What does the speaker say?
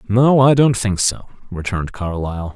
No, I don't think so, returned Carlyle.